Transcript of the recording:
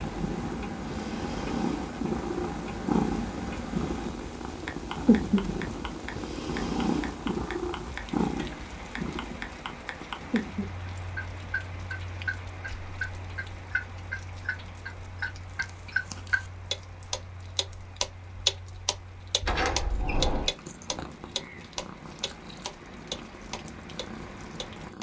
(no speech)